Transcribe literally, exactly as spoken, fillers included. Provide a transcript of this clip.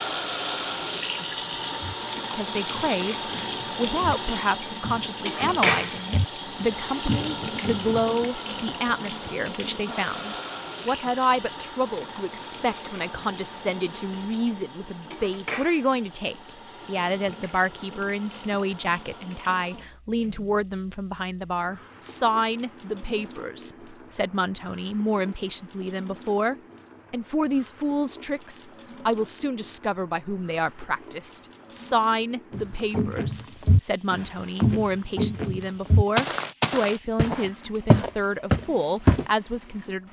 because they crave, without perhaps consciously analyzing it, the company, the glow, the atmosphere which they found. What had I but trouble to expect when I condescended to reason with a babe? What are you going to take? He added as the barkeeper in snowy jacket and tie leaned toward them from behind the bar. "Sign the papers," said Montoni, more impatiently than before, "and for these fools' tricks, I will soon discover by whom they are practised." "Sign the papers," said Montoni, more impatiently than before, Way filling his to within a third of full, as was considered